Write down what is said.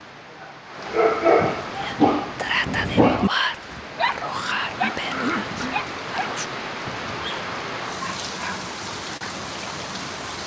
Trata de robar, arrojar perlas a los muros.